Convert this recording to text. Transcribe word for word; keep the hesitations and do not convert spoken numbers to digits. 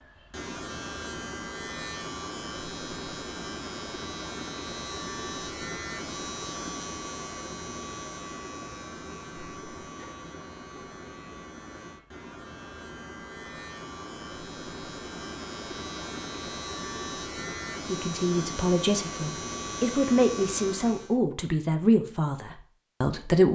he continued apologetically. It would make me seem so old to be their real father. That it